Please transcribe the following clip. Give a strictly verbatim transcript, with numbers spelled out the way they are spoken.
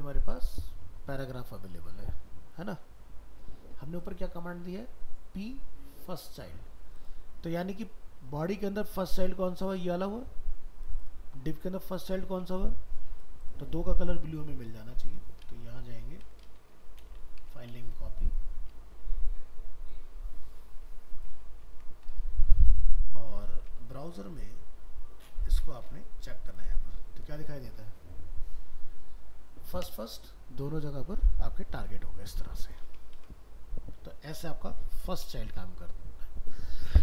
हमारे पास paragraph available है, है ना। हमने ऊपर क्या कमांड दी है, पी फर्स्ट चाइल्ड, तो यानी कि बॉडी के अंदर फर्स्ट चाइल्ड कौन सा हुआ, ये वाला हुआ, डिव के अंदर फर्स्ट चाइल्ड कौन सा हुआ, तो दो का कलर ब्लू में मिल जाना चाहिए। तो यहाँ जाएंगे फाइल नेम कॉपी और ब्राउज़र में इसको आपने चेक करना है। यहाँ पर तो क्या दिखाई देता है, फर्स्ट फर्स्ट दोनों जगह पर आपके टारगेट हो गए इस तरह से। तो ऐसे आपका फर्स्ट चाइल्ड काम करता है।